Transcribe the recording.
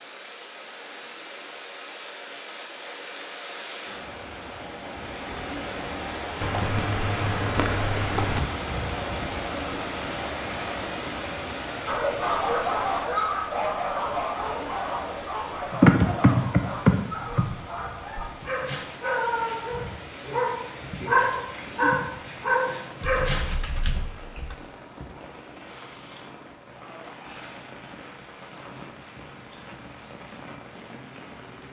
(no speech)